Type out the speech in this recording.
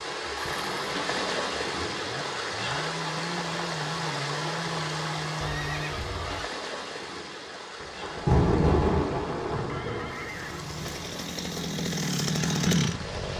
(no speech)